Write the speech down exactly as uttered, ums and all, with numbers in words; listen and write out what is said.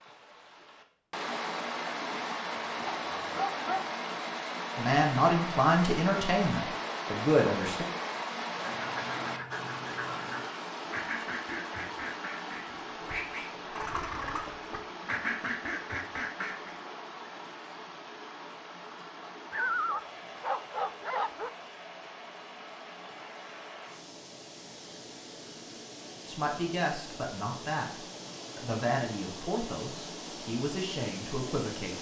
A man not inclined to entertainment, a good understanding. This might be guessed, but not that. The vanity of Porthos he was ashamed to equivocate